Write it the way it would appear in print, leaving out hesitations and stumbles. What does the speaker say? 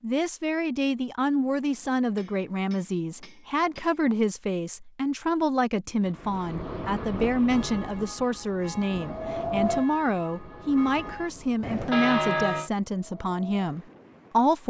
This very day the unworthy son of the great Ramesses had covered his face and trembled like a timid fawn at the bare mention of the sorcerer's name, and tomorrow he might curse him and pronounce a death sentence upon him. All